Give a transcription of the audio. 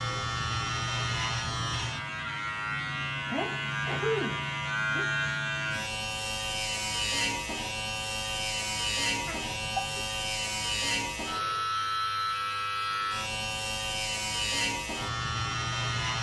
(no speech)